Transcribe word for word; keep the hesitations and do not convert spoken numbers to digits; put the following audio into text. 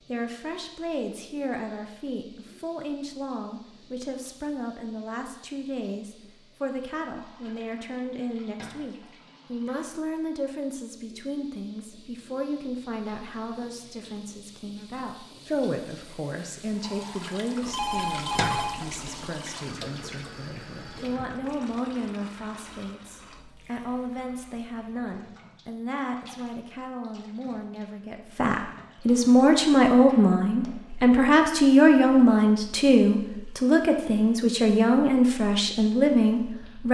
There are fresh blades here at our feet, a full inch long, which have sprung up in the last two days for the cattle when they are turned in next week. You must learn the differences between things before you can find out how those differences came about. Throw it, of course, and take the greatest care, Missus Presty answered bravely. They want no ammonia nor phosphates. At all events, they have none, and that is why the cattle on the moor never get fat. It is more to my old mind, and perhaps to your young mind too, to look at things which are young and fresh and living